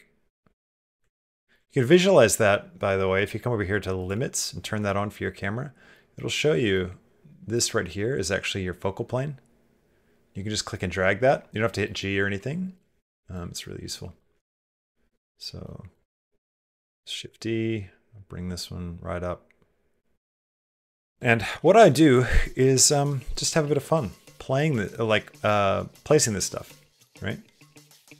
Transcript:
You can visualize that, by the way, if you come over here to limits and turn that on for your camera, it'll show you this right here is actually your focal plane. You can just click and drag that. You don't have to hit G or anything. It's really useful. So Shift D, bring this one right up. And what I do is just have a bit of fun playing, placing this stuff, right?